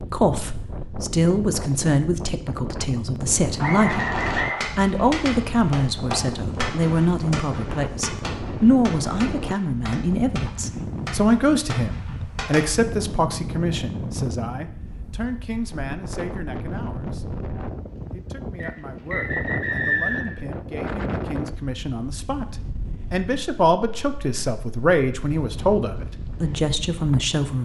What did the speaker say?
Koff still was concerned with technical details of the set and lighting, and although the cameras were set up, they were not in proper place, nor was either cameraman in evidence. So I goes to him, and accept this poxy commission, says I. Turn king's man and save your neck and ours. He took me at my word, and the London pimp gave him the king's commission on the spot. And Bishop all but choked himself with rage when he was told of it. The gesture from the chauffeur